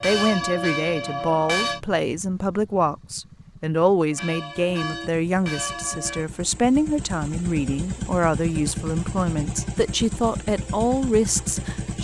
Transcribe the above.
They went every day to balls, plays, and public walks, and always made game of their youngest sister for spending her time in reading or other useful employments that she thought at all risks